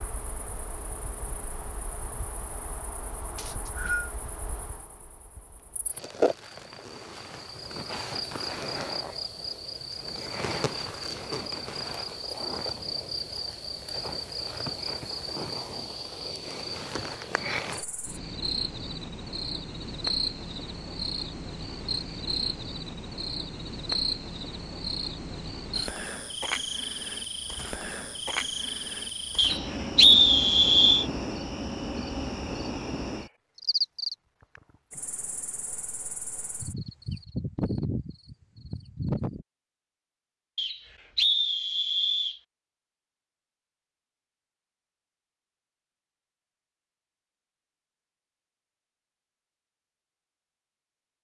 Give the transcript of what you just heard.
(no speech)